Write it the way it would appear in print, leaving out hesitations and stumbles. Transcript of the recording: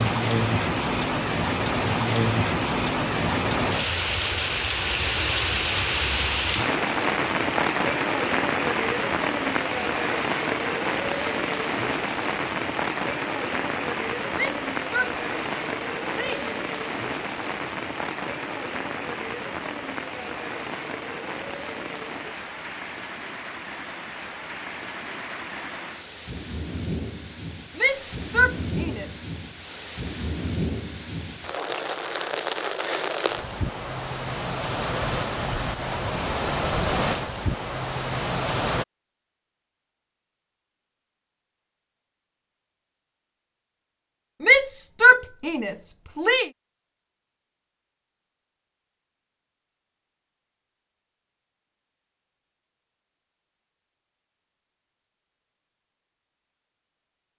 Mr. Penis, please!